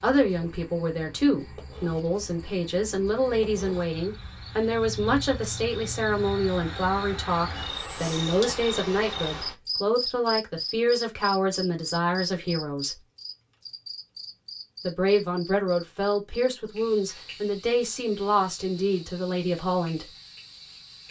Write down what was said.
Other young people were there too, nobles and pages and little ladies in waiting, and there was much of the stately ceremonial and flowery talk that in those days of knighthood clothed alike the fears of cowards and the desires of heroes. The brave von Brederode fell pierced with wounds, and the day seemed lost indeed to the Lady of Holland.